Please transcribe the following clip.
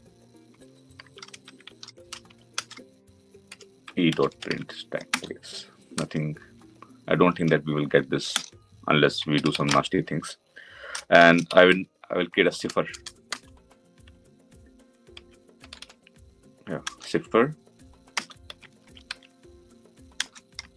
e.print stack case. Nothing. I don't think that we will get this unless we do some nasty things. And I will create a cipher. Yeah, cipher.